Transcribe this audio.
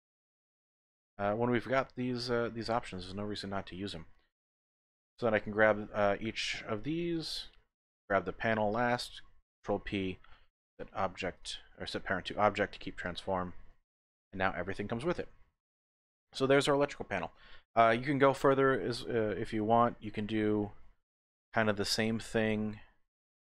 When we've got these options, there's no reason not to use them. So then I can grab each of these, grab the panel last, Control P, set object or set parent to object to keep transform, and now everything comes with it. So there's our electrical panel. You can go further if you want. You can do kind of the same thing